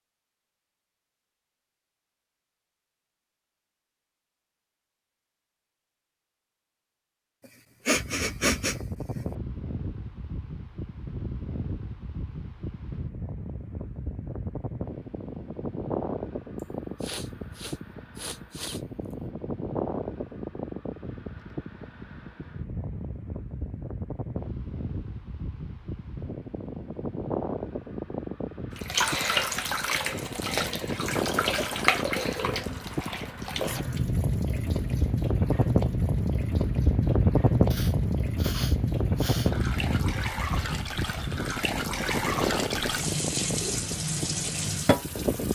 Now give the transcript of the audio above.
(no speech)